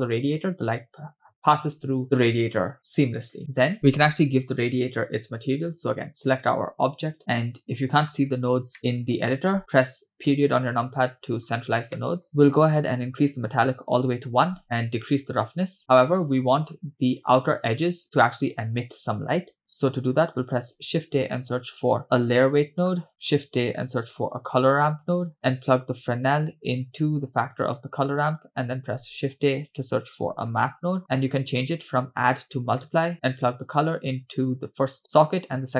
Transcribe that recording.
the radiator, the light passes through the radiator seamlessly. Then we can actually give the radiator its material. So again, select our object, and if you can't see the nodes in the editor, press period on your numpad to centralize the nodes. We'll go ahead and increase the metallic all the way to 1 and decrease the roughness. However, we want the outer edges to actually emit some light. So to do that, we'll press Shift-A and search for a layer weight node, Shift-A and search for a color ramp node, and plug the Fresnel into the factor of the color ramp, and then press Shift-A to search for a math node. And you can change it from add to multiply and plug the color into the first socket and the second